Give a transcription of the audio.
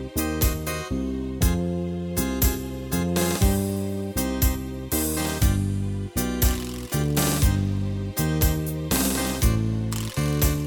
(no speech)